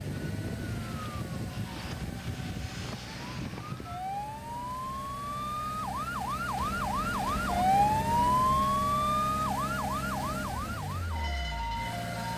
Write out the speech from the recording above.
(no speech)